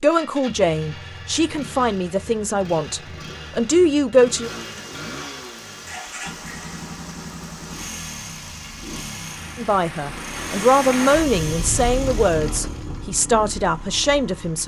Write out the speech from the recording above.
Go and call Jane. She can find me the things I want. And do you go to... by her, and rather moaning than saying the words, he started up, ashamed of himself.